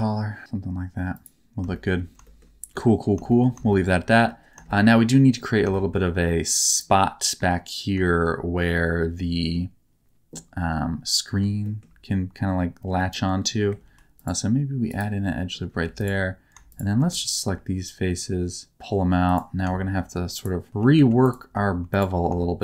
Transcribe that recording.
collar, something like that will look good. Cool, cool, cool. We'll leave that at that. Now we do need to create a little bit of a spot back here where the screen can kind of like latch onto. So maybe we add in an edge loop right there. And then let's just select these faces, pull them out. Now we're gonna have to sort of rework our bevel a little bit.